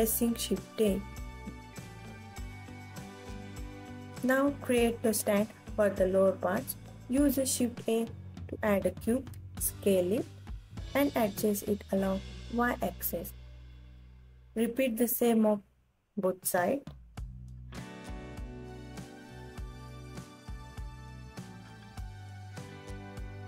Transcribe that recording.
pressing Shift A. Now create the stand for the lower parts. Use the Shift A to add a cube, scale it and adjust it along Y-axis. Repeat the same of both sides.